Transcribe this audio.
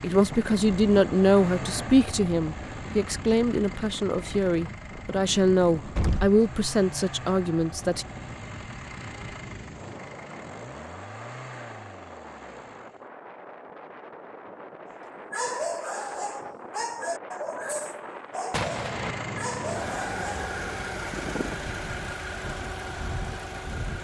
"It was because you did not know how to speak to him," he exclaimed in a passion of fury. "But I shall know. I will present such arguments that